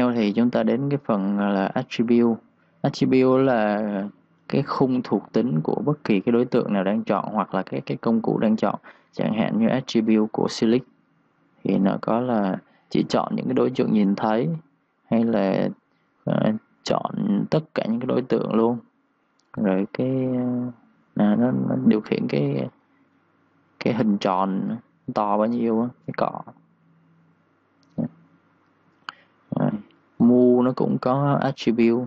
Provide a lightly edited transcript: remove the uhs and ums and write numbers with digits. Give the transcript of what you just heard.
thì chúng ta đến cái phần là attribute. Attribute là cái khung thuộc tính của bất kỳ cái đối tượng nào đang chọn hoặc là cái công cụ đang chọn. Chẳng hạn như attribute của select thì nó có là chỉ chọn những cái đối tượng nhìn thấy, hay là chọn tất cả những cái đối tượng luôn. Rồi cái nó điều khiển cái hình tròn to bao nhiêu cái cọ. Move nó cũng có attribute.